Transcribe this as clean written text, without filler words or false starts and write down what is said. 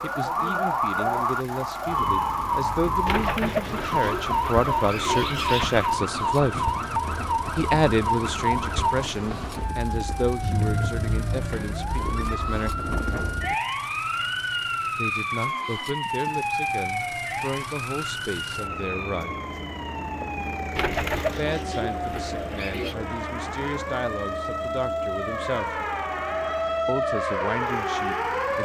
It was even feeding a little less speedily, as though the movement of the carriage had brought about a certain fresh access of life. He added with a strange expression, and as though he were exerting an effort in speaking in this manner, they did not open their lips again during the whole space of their ride. A bad sign for the sick man are these mysterious dialogues of the doctor with himself. Old as a winding sheet,